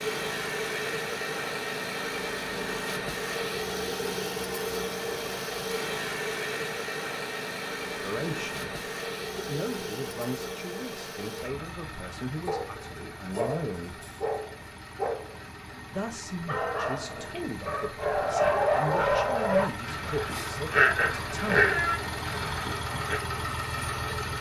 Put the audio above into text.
Nobody would run such a risk in favour of a person who was utterly unknown. Thus much is told of the place, and the Chinese books of that time.